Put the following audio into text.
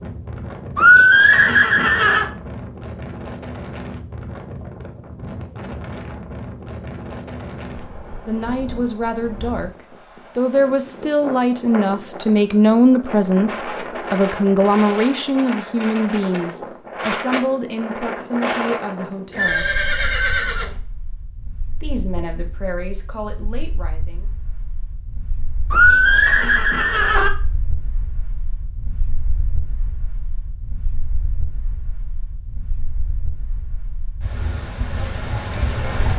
The night was rather dark, though there was still light enough to make known the presence of a conglomeration of human beings assembled in the proximity of the hotel. These men of the prairies call it late rising.